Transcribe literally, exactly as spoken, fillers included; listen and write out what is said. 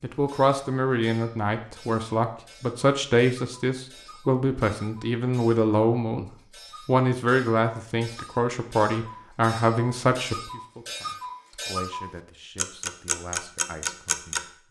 It will cross the meridian at night, worse luck, but such days as this will be pleasant even with a low moon. One is very glad to think the Crozier party are having such a peaceful time. Glacier that the ships of the Alaska Ice Company